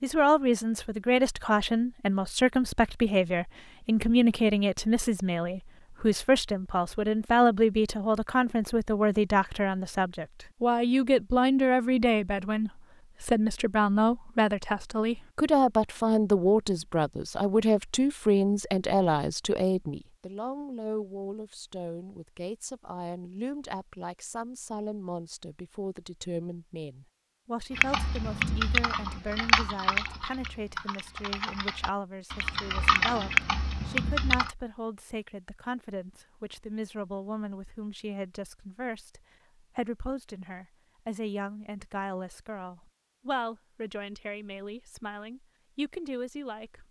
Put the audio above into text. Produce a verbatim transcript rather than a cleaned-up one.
These were all reasons for the greatest caution and most circumspect behavior in communicating it to Missus Maylie, whose first impulse would infallibly be to hold a conference with the worthy doctor on the subject. "Why, you get blinder every day, Bedwin," said Mister Brownlow, rather testily. "Could I but find the Waters brothers, I would have two friends and allies to aid me." The long, low wall of stone with gates of iron loomed up like some sullen monster before the determined men. While she felt the most eager and burning desire to penetrate the mystery in which Oliver's history was enveloped, she could not but hold sacred the confidence which the miserable woman with whom she had just conversed had reposed in her, as a young and guileless girl. "Well," rejoined Harry Maylie, smiling, "you can do as you like.